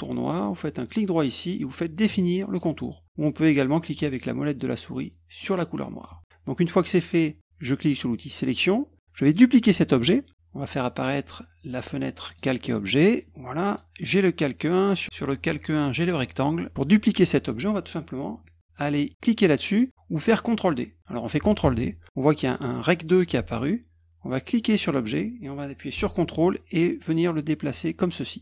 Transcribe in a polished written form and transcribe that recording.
tournoi, vous faites un clic droit ici et vous faites définir le contour. On peut également cliquer avec la molette de la souris sur la couleur noire. Donc une fois que c'est fait, je clique sur l'outil sélection, je vais dupliquer cet objet, on va faire apparaître la fenêtre calquer objet, voilà, j'ai le calque 1, sur le calque 1 j'ai le rectangle. Pour dupliquer cet objet, on va tout simplement aller cliquer là-dessus ou faire CTRL D. Alors on fait CTRL D, on voit qu'il y a un rec 2 qui est apparu, on va cliquer sur l'objet et on va appuyer sur CTRL et venir le déplacer comme ceci.